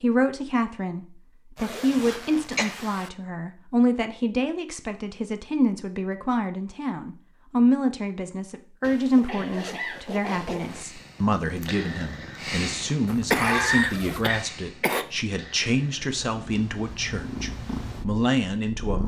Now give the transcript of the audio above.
He wrote to Catherine that he would instantly fly to her, only that he daily expected his attendance would be required in town on military business of urgent importance to their happiness. Mother had given him, and as soon as Hyacinthia grasped it, she had changed herself into a church, Milan into a